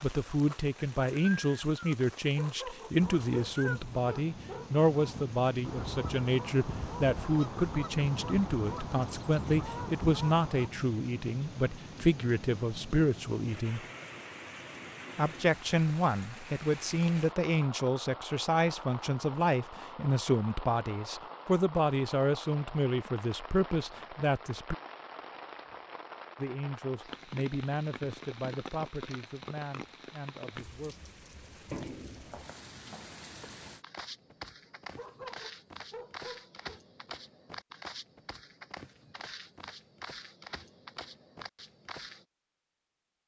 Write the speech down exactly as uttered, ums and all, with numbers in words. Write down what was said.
but the food taken by angels was neither changed into the assumed body, nor was the body of such a nature that food could be changed into it. Consequently it was not a true eating, but figurative of spiritual eating. Objection one. It would seem that the angels exercise functions of life in assumed bodies. For the bodies are assumed merely for this purpose, that the spirit of the angels may be manifested by the properties of man and of his work.